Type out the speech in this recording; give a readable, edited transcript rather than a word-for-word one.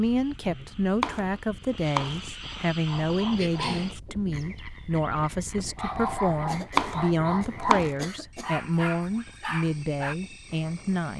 Simeon kept no track of the days, having no engagements to meet, nor offices to perform, beyond the prayers at morn, midday, and night.